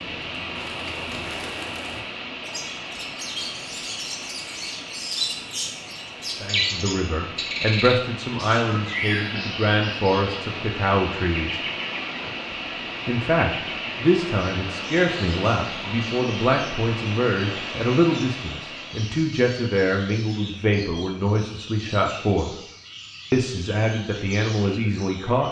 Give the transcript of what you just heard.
Banks of the river, and breasted some islands shaded with the grand forests of cacao trees. In fact, this time it scarcely elapsed before the black points emerged at a little distance, and 2 jets of air mingled with vapor were noiselessly shot forth. This is added that the animal is easily caught,